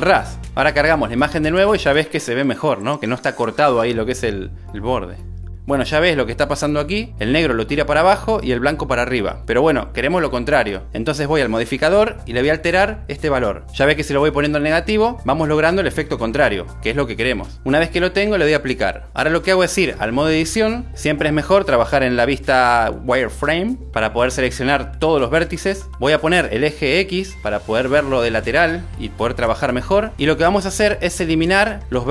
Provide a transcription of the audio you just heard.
ras. Ahora cargamos la imagen de nuevo y ya ves que se ve mejor, ¿no? Que no está cortado ahí lo que es el borde. Bueno, ya ves lo que está pasando aquí. El negro lo tira para abajo y el blanco para arriba. Pero bueno, queremos lo contrario. Entonces voy al modificador y le voy a alterar este valor. Ya ves que si lo voy poniendo en negativo, vamos logrando el efecto contrario, que es lo que queremos. Una vez que lo tengo, le doy a aplicar. Ahora lo que hago es ir al modo edición. Siempre es mejor trabajar en la vista wireframe para poder seleccionar todos los vértices. Voy a poner el eje X para poder verlo de lateral y poder trabajar mejor. Y lo que vamos a hacer es eliminar los